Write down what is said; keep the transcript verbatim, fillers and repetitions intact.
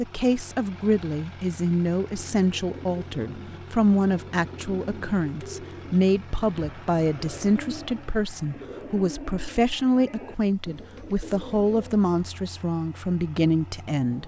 The case of Gridley is in no essential altered from one of actual occurrence, made public by a disinterested person who was professionally acquainted with the whole of the monstrous wrong from beginning to end.